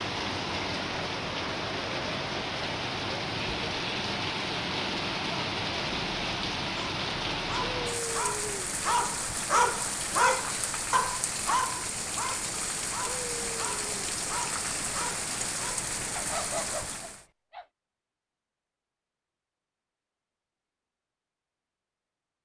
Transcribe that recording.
(no speech)